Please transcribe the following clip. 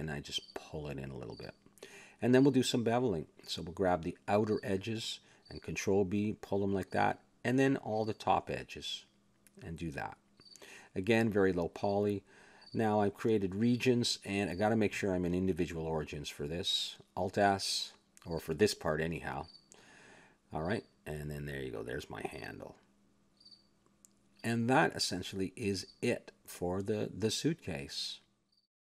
and I just pull it in a little bit. And then we'll do some beveling. So we'll grab the outer edges and Control B, pull them like that, and then all the top edges and do that. Again, very low poly. Now I've created regions, and I got to make sure I'm in individual origins for this. Alt-S, or for this part anyhow. All right, and then there you go. There's my handle. And that essentially is it for the suitcase.